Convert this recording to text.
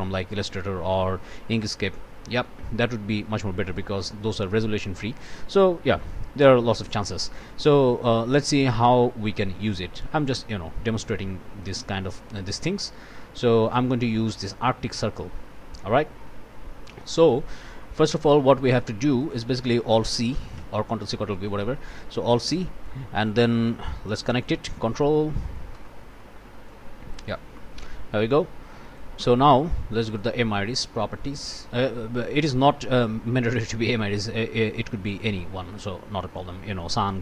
from like Illustrator or Inkscape, yep, that would be much more better because those are resolution free. So yeah, there are lots of chances. So let's see how we can use it. I'm just demonstrating this kind of these things. So I'm going to use this Arctic Circle. Alright, so first of all what we have to do is basically Alt-C or Ctrl-C, Ctrl-V, whatever. So Alt-C, and then let's connect it, Control, yeah, there we go. So now let's go to the MIDs properties. It is not mandatory to be MIDs, it could be any one, so not a problem. Sun,